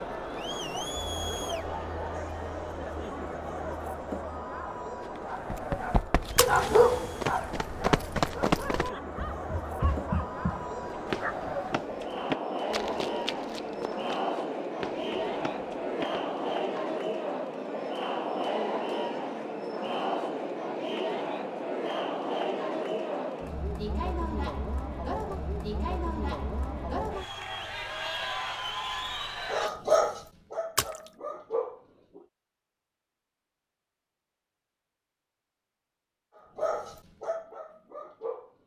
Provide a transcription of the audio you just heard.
(no speech)